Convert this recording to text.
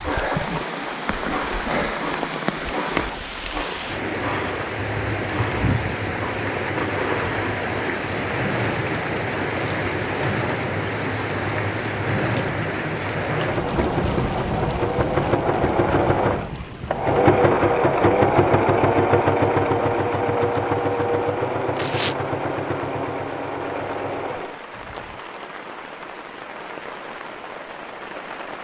(no speech)